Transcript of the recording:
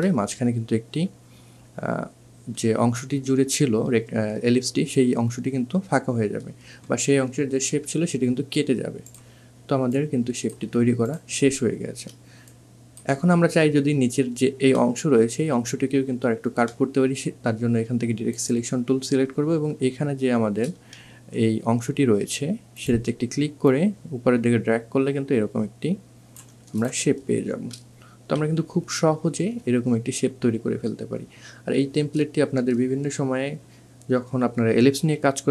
মাঝখানে কিন্তু একটি যে অংশটি জুড়ে ছিল এলিপসটি, সেই অংশটি কিন্তু ফাঁকা হয়ে যাবে, বা সেই অংশের যে শেপ ছিল সেটি কিন্তু কেটে যাবে। তো আমাদের কিন্তু শেপটি তৈরি করা শেষ হয়ে গেছে। এখন আমরা চাই যদি নিচের যে এই অংশ রয়েছে এই অংশটিকেও কিন্তু আর একটু কার্ভ করতে পারি, তার জন্য এখান থেকে ডিরেক্ট সিলেকশন টুল সিলেক্ট করব এবং এখানে যে আমাদের এই অংশটি রয়েছে সেটাতে একটি ক্লিক করে উপরের দিকে ড্র্যাগ করলে কিন্তু এরকম একটি আমরা শেপ পেয়ে যাব। তো আমরা কিন্তু খুব সহজে এরকম একটি শেপ তৈরি করে ফেলতে পারি। আর এই টেমপ্লেটটি আপনাদের বিভিন্ন সময়ে যখন আপনারা এলিপস নিয়ে কাজ